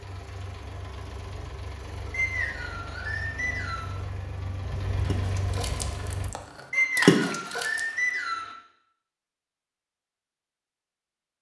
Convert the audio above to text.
(no speech)